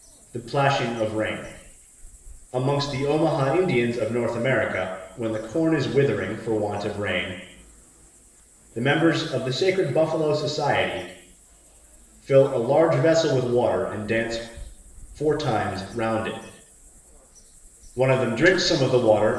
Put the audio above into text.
The plashing of rain. Amongst the Omaha Indians of North America, when the corn is withering for want of rain, the members of the Sacred Buffalo Society fill a large vessel with water and dance 4 times round it. One of them drinks some of the water